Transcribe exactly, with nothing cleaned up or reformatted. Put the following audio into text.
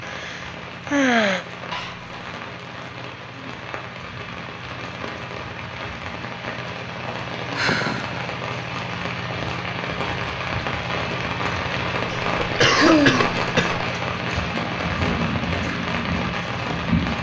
(no speech)